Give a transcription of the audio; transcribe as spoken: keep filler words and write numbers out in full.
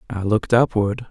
I looked upward.